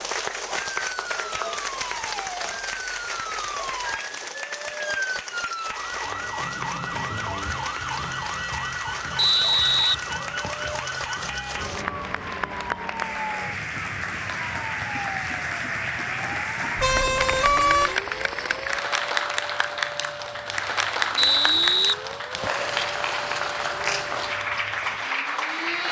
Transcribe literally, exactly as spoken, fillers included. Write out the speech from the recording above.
(no speech)